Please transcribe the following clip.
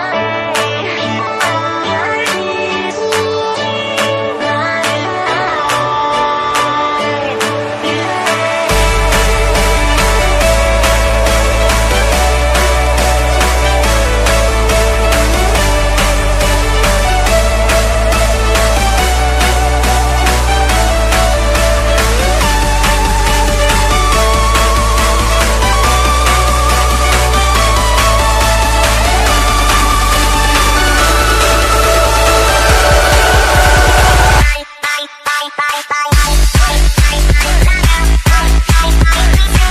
(no speech)